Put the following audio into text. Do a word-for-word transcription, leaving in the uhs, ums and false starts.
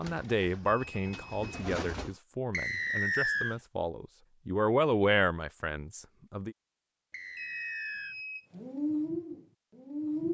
On that day Barbicane called together his four men, and addressed them as follows: "You are well aware, my friends, of the